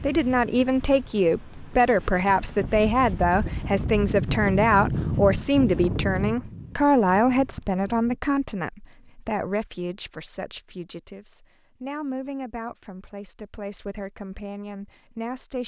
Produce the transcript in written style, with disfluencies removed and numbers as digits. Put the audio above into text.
They did not even take you. Better, perhaps, that they had, though, as things have turned out, or seem to be turning. Carlyle had spent it on the Continent, that refuge for such fugitives. Now moving about from place to place with her companion, now stationed